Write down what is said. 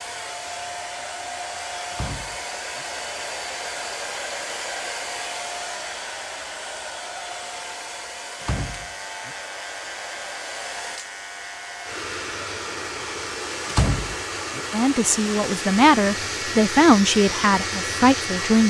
And to see what was the matter, they found she had had a frightful dream.